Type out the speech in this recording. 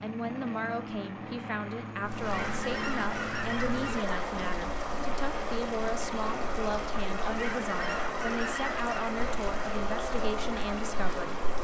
And when the morrow came, he found it, after all, safe enough and an easy enough matter to tuck Theodora's small, gloved hand under his arm when they set out on their tour of investigation and discovery.